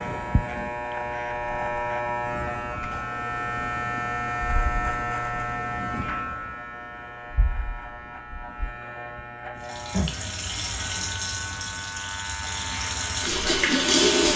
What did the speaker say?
(no speech)